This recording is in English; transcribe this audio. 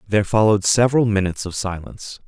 There followed several minutes of silence.